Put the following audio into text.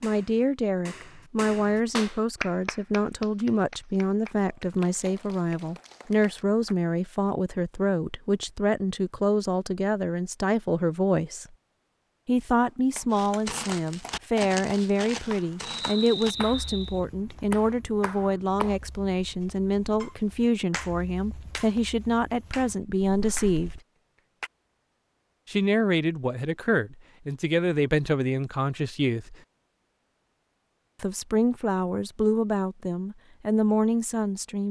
My dear Derek, my wires and postcards have not told you much beyond the fact of my safe arrival. Nurse Rosemary fought with her throat, which threatened to close altogether and stifle her voice. He thought me small and slim, fair and very pretty, and it was most important, in order to avoid long explanations and mental confusion for him, that he should not at present be undeceived. She narrated what had occurred, and together they bent over the unconscious youth. Of spring flowers blew about them, and the morning sun streamed